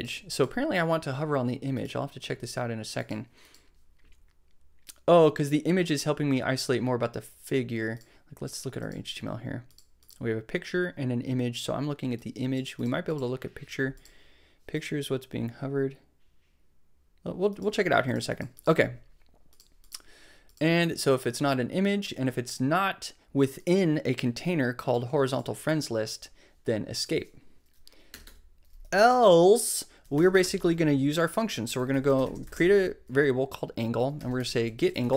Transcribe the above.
So apparently I want to hover on the image. I'll have to check this out in a second. Oh, because the image is helping me isolate more about the figure. Like, let's look at our HTML here. We have a picture and an image, so I'm looking at the image. We might be able to look at picture. Picture is what's being hovered. We'll check it out here in a second. Okay. And so if it's not an image, and if it's not within a container called horizontal friends list, then escape. Else, we're basically going to use our function. So we're going to go create a variable called angle, and we're going to say get angle.